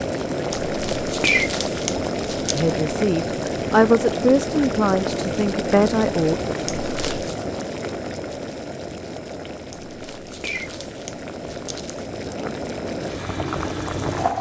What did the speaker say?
had received, I was at first inclined to think that I ought